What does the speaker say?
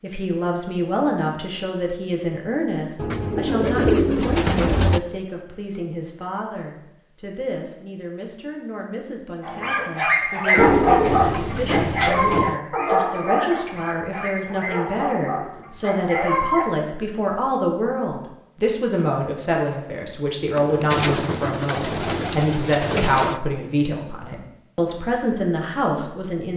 If he loves me well enough to show that he is in earnest, I shall not disappoint him for the sake of pleasing his father. To this, neither Mr. nor Mrs. Boncassen was able to make an efficient answer. Just the registrar, if there is nothing better, so that it be public before all the world. This was a mode of settling affairs to which the Earl would not listen for a moment, and he possessed the power of putting a veto upon it. His presence in the house was an